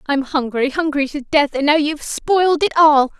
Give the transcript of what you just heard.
I'm hungry to death, and now you've spoiled it all.